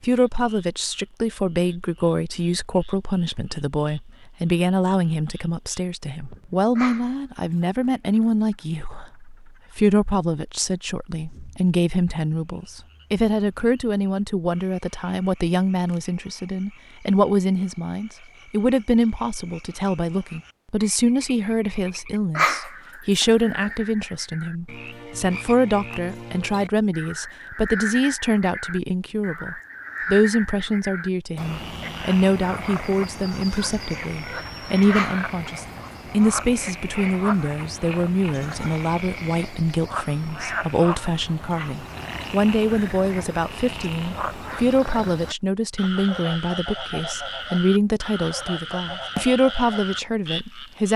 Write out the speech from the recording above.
Fyodor Pavlovich strictly forbade Grigory to use corporal punishment to the boy, and began allowing him to come upstairs to him. "Well, my lad, I've never met anyone like you," Fyodor Pavlovich said shortly, and gave him 10 rubles. If it had occurred to anyone to wonder at the time what the young man was interested in, and what was in his mind, it would have been impossible to tell by looking. But as soon as he heard of his illness, he showed an active interest in him, sent for a doctor, and tried remedies, but the disease turned out to be incurable. Those impressions are dear to him, and no doubt he hoards them imperceptibly, and even unconsciously. In the spaces between the windows there were mirrors in elaborate white and gilt frames of old-fashioned carving. One day when the boy was about 15, Fyodor Pavlovich noticed him lingering by the bookcase and reading the titles through the glass. Fyodor Pavlovich heard of it. His